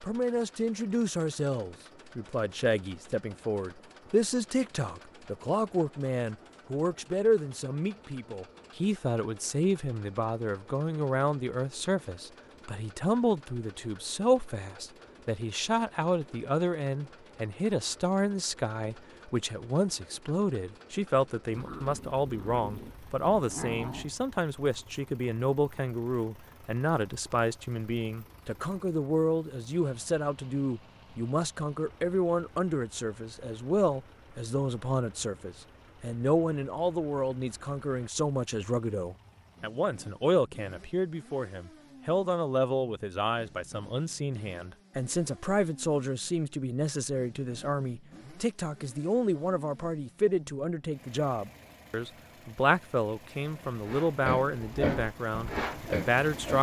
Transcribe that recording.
"Permit us to introduce ourselves," replied Shaggy, stepping forward. "This is TikTok, the Clockwork Man, who works better than some meat people." He thought it would save him the bother of going around the Earth's surface, but he tumbled through the tube so fast that he shot out at the other end and hit a star in the sky, which at once exploded. She felt that they must all be wrong, but all the same, she sometimes wished she could be a noble kangaroo and not a despised human being. "To conquer the world as you have set out to do, you must conquer everyone under its surface as well as those upon its surface, and no one in all the world needs conquering so much as Ruggedo." At once an oil can appeared before him, held on a level with his eyes by some unseen hand. "And since a private soldier seems to be necessary to this army, TikTok is the only one of our party fitted to undertake the job." A black fellow came from the little bower in the dim background, a battered straw